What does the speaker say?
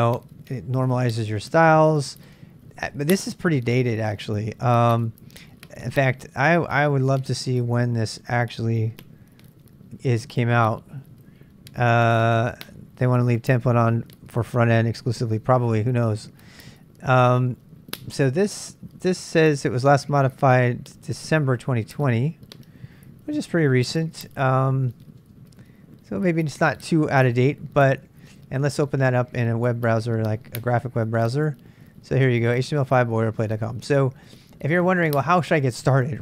So it normalizes your styles. But this is pretty dated, actually. In fact, I would love to see when this actually came out. They want to leave template on for front end exclusively, probably. Who knows? So this says it was last modified December 2020, which is pretty recent. So maybe it's not too out of date, and let's open that up in a web browser, like a graphic web browser. So here you go, HTML5 boilerplate.com. So if you're wondering, well, how should I get started?